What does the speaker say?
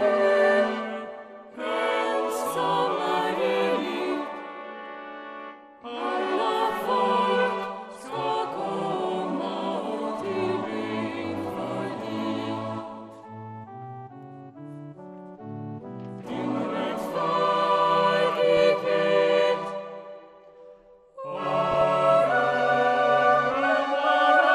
(no speech)